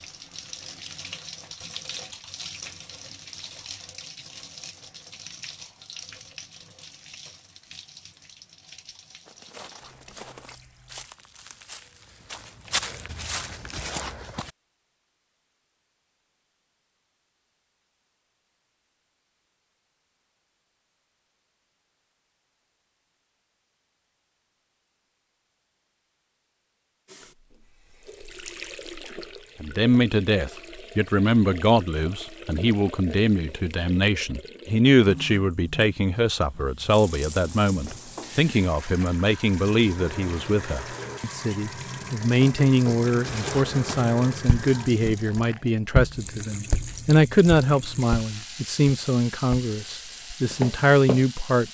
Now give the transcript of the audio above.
Condemn me to death, yet remember God lives, and he will condemn you to damnation. He knew that she would be taking her supper at Sulby at that moment, thinking of him and making believe that he was with her. The city of maintaining order, enforcing silence and good behavior might be entrusted to them, and I could not help smiling. It seemed so incongruous, this entirely new part